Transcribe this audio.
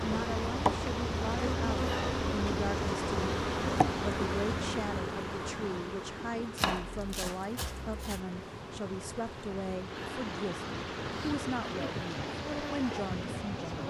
Not a light should be blotted out in the darkness tonight, but the great shadow of the tree which hides you from the light of heaven shall be swept away. Forgive me, who is not read when John